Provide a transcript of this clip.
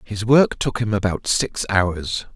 His work took him about 6 hours.